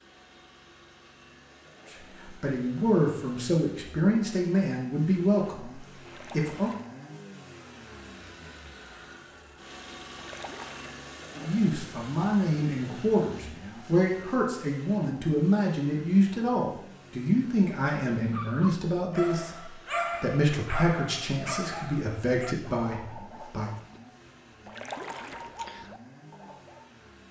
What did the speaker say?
But a word from so experienced a man would be welcome, if only use of my name in quarters where it hurts a woman to imagine it used at all. Do you think I am in earnest about this? That Mr. Packard's chances could be affected by